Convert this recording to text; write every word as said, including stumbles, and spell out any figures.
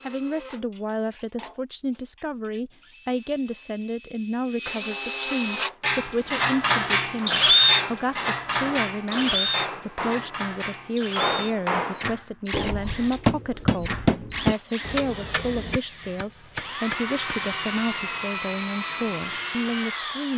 Having rested a while after this fortunate discovery, I again descended, and now recovered the chain, with which I instantly pinned it. Augustus, too, I remember, approached me with a serious air, and requested me to lend him a pocket-comb, as his hair was full of fish-scales, and he wished to get them out before going on shore. Handling the stream